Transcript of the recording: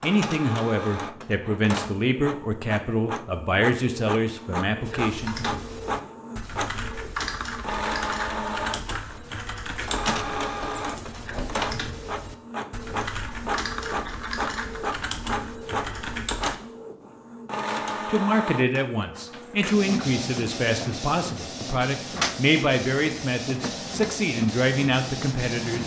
Anything, however, that prevents the labor or capital of buyers or sellers from application to market it at once and to increase it as fast as possible. The product, made by various methods, succeed in driving out the competitors